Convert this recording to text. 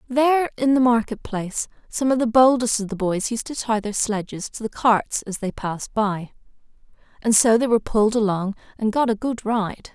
There, in the marketplace, some of the boldest of the boys used to tie their sledges to the carts as they passed by. And so they were pulled along and got a good ride.